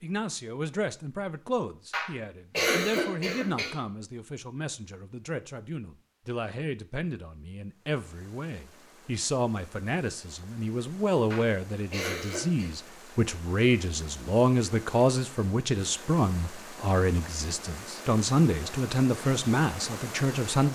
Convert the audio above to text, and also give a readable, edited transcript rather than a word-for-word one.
Ignacio was dressed in private clothes, he added, and therefore he did not come as the official messenger of the dread tribunal. De la Haye depended on me in every way. He saw my fanaticism, and he was well aware that it is a disease which rages as long as the causes from which it has sprung are in existence. On Sundays to attend the first Mass at the Church of St.